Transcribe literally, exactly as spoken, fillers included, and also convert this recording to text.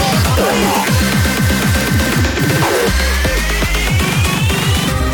(no speech)